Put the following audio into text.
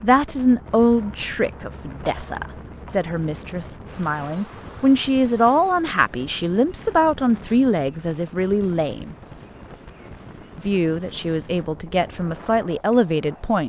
"That is an old trick of Fidessa," said her mistress, smiling. "When she is at all unhappy she limps about on 3 legs as if really lame." View that she was able to get from a slightly elevated point